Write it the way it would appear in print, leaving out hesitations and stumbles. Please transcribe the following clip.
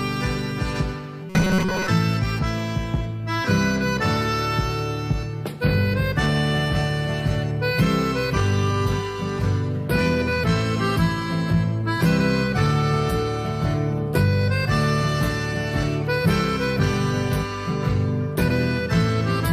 (no speech)